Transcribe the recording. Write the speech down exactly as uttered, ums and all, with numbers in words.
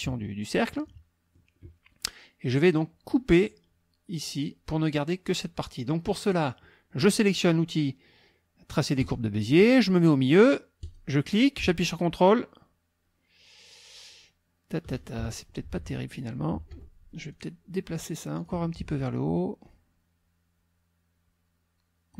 du, du cercle. Et je vais donc couper ici pour ne garder que cette partie. Donc pour cela, je sélectionne l'outil tracer des courbes de Bézier, je me mets au milieu, je clique, j'appuie sur contrôle. Ta, ta, ta. C'est peut-être pas terrible finalement. Je vais peut-être déplacer ça encore un petit peu vers le haut.